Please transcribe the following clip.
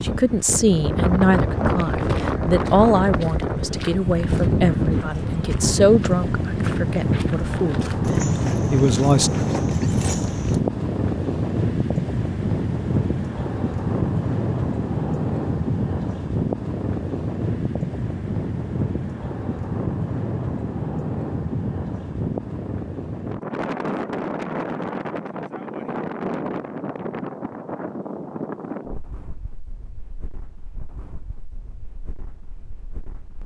She couldn't see, and neither could climb, that all I wanted was to get away from everybody and get so drunk I could forget what a fool I'd been. He was licensed.